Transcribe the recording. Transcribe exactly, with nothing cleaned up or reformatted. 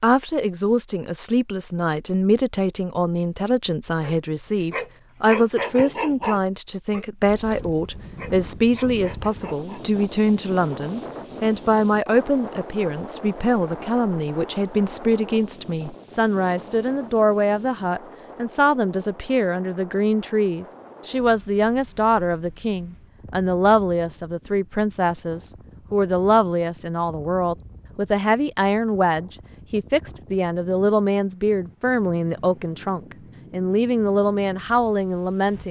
After exhausting a sleepless night and meditating on the intelligence I had received, I was at first inclined to think that I ought, as speedily as possible, to return to London, and by my open appearance repel the calumny which had been spread against me. Sunrise stood in the doorway of the hut and saw them disappear under the green trees. She was the youngest daughter of the king, and the loveliest of the three princesses, who were the loveliest in all the world. With a heavy iron wedge he fixed the end of the little man's beard firmly in the oaken trunk, and leaving the little man howling and lamenting